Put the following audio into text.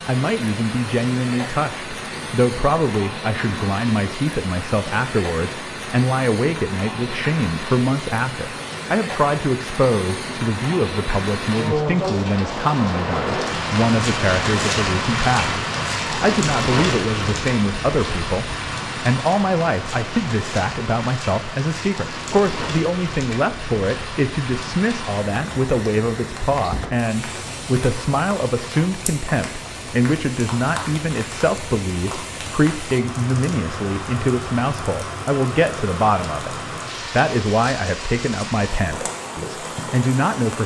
I might even be genuinely touched, though probably I should grind my teeth at myself afterwards and lie awake at night with shame for months after. I have tried to expose to the view of the public more distinctly than is commonly done one of the characters of the recent past. I did not believe it was the same with other people, and all my life I hid this fact about myself as a secret. Of course, the only thing left for it is to dismiss all that with a wave of its paw, and with a smile of assumed contempt in which it does not even itself believe, creep ignominiously into its mousehole. I will get to the bottom of it. That is why I have taken up my pen, and do not know for